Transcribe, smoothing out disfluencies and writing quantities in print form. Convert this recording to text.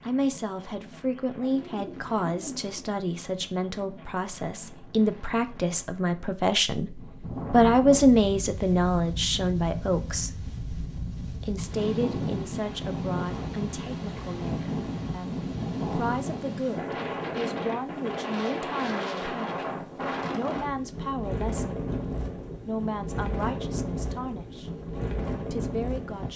I myself had frequently had cause to study such mental process in the practice of my profession, but I was amazed at the knowledge shown by Oakes, and stated in such a broad, untechnical manner, that the prize of the good is one which no time may imperil, no man's power lessen, no man's unrighteousness tarnish. 'Tis very God